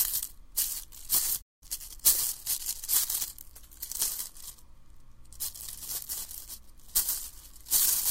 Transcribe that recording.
(no speech)